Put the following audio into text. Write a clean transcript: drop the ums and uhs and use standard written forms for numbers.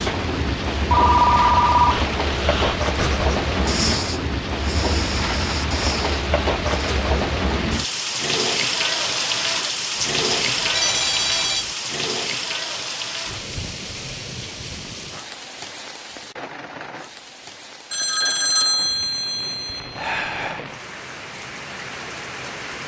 (no speech)